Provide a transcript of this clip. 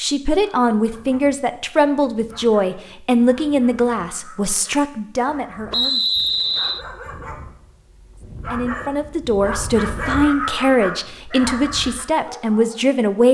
She put it on with fingers that trembled with joy, and looking in the glass, was struck dumb at her own. And in front of the door stood a fine carriage, into which she stepped and was driven away